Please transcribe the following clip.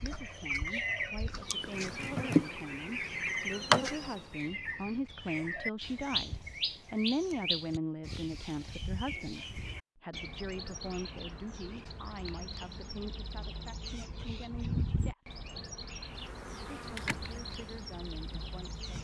Mrs. Cameron, wife of the famous William Cameron, lived with her husband on his claim till she died, and many other women lived in the camp with their husbands. Had the jury performed their duty, I might have the painful satisfaction of condemning you to death. This was a clear-figured gunman who once said